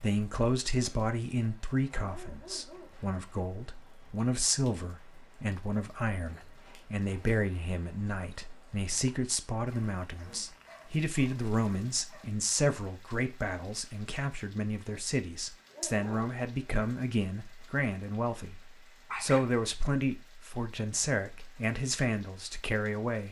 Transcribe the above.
They enclosed his body in 3 coffins, one of gold, one of silver, and one of iron, and they buried him at night in a secret spot in the mountains. He defeated the Romans in several great battles and captured many of their cities. Then Rome had become again grand and wealthy. So there was plenty for Genseric and his Vandals to carry away.